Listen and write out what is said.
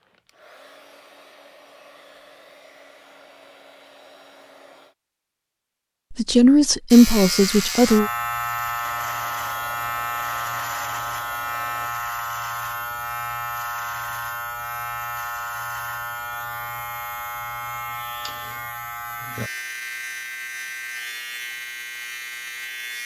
The generous impulses which others